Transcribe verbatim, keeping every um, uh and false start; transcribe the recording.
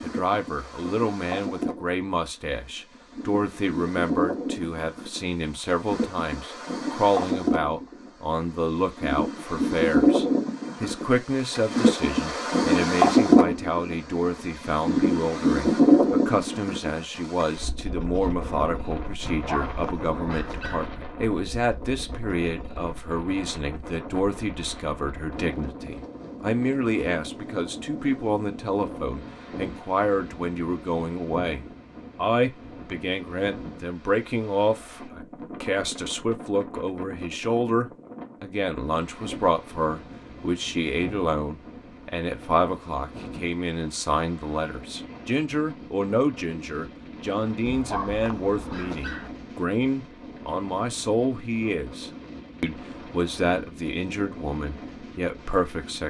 The driver, a little man with a gray mustache. Dorothy remembered to have seen him several times, crawling about on the lookout for fares. His quickness of decision and amazing vitality Dorothy found bewildering, accustomed as she was to the more methodical procedure of a government department. It was at this period of her reasoning that Dorothy discovered her dignity. I merely asked because two people on the telephone inquired when you were going away. I, began Grant, then breaking off, cast a swift look over his shoulder. Again, lunch was brought for her, which she ate alone, and at five o'clock he came in and signed the letters. Ginger or no ginger, John Dean's a man worth meeting. Grain, on my soul he is. Was that of the injured woman, yet perfect sex.